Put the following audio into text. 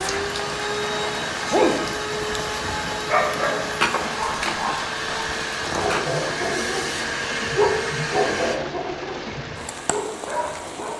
(no speech)